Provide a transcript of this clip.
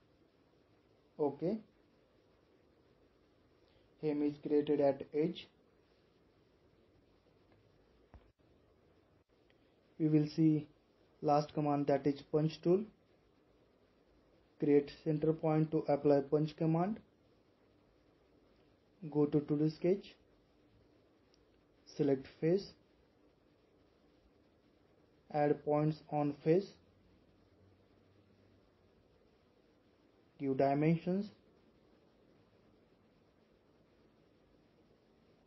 OK. Hem is created at edge. We will see last command, that is punch tool. Create center point to apply punch command. Go to tool sketch. Select face. Add points on face. Give dimensions.